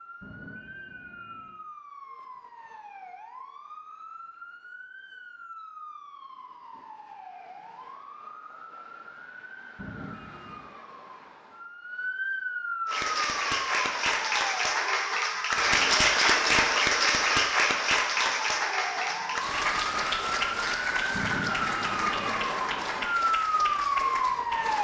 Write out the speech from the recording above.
(no speech)